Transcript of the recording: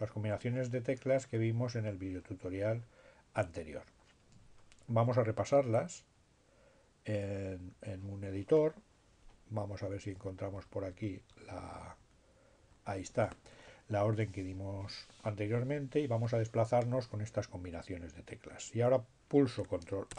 las combinaciones de teclas que vimos en el videotutorial anterior. Vamos a repasarlas en un editor. Vamos a ver si encontramos por aquí ahí está, la orden que dimos anteriormente, y vamos a desplazarnos con estas combinaciones de teclas. Y ahora pulso Control